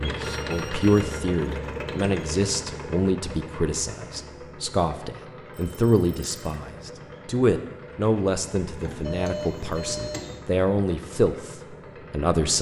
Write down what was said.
or pure theory might exist only to be criticized, scoffed at, and thoroughly despised. To it, no less than to the fanatical parson, they are only filth and other